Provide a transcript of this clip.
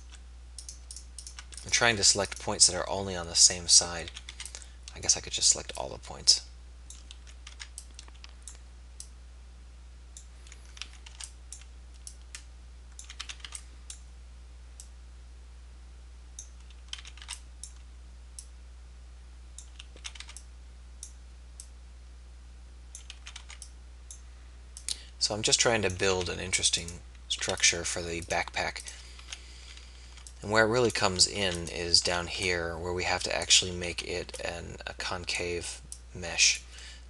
I'm trying to select points that are only on the same side. I guess I could just select all the points. So I'm just trying to build an interesting structure for the backpack. And where it really comes in is down here, where we have to actually make it a concave mesh.